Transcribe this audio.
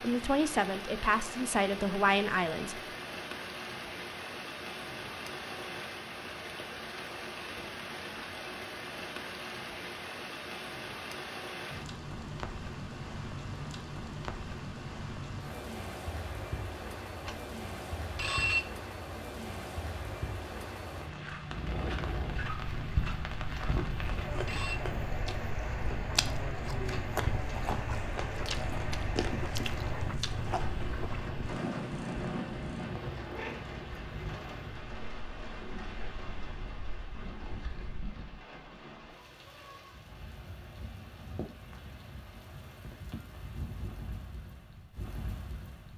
On the 27th, it passed in sight of the Hawaiian Islands.